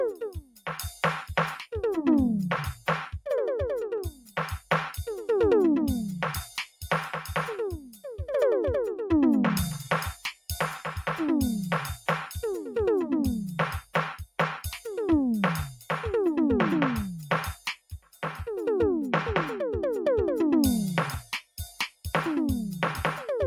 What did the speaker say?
(no speech)